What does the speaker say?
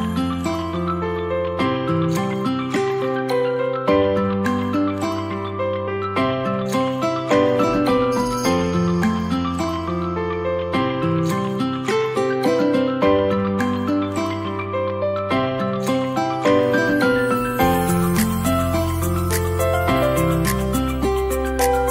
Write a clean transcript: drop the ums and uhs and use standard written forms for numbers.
(no speech)